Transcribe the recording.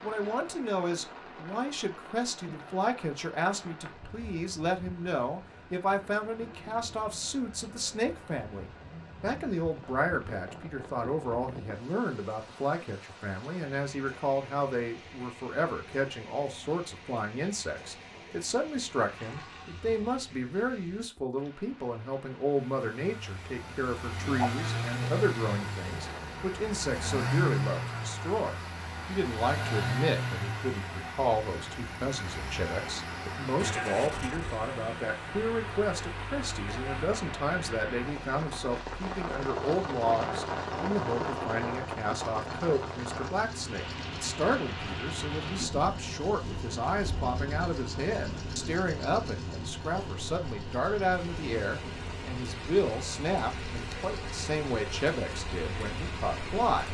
What I want to know is, why should Cresty the Flycatcher ask me to please let him know if I found any cast-off suits of the snake family? Back in the old Briar Patch, Peter thought over all he had learned about the Flycatcher family, and as he recalled how they were forever catching all sorts of flying insects, it suddenly struck him that they must be very useful little people in helping Old Mother Nature take care of her trees and other growing things which insects so dearly love to destroy. He didn't like to admit that he couldn't recall those two cousins of Checks, but most of all, Peter thought about that queer request of Cresty's, and a dozen times that day he found himself peeping under old logs in the hope of finding a cast-off coat of Mr. Blacksnake. It startled Peter so that he stopped short with his eyes popping out of his head. Staring up at him, Scrapper suddenly darted out into the air, and his bill snapped in quite the same way Chebec's did when he caught a fly.